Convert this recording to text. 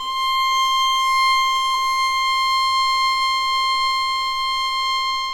(no speech)